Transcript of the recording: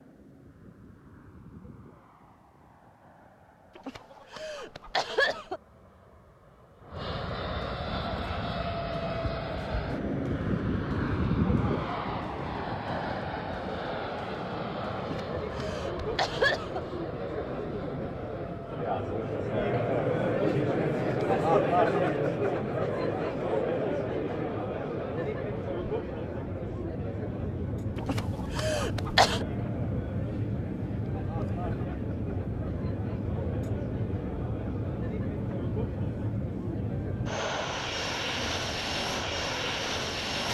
(no speech)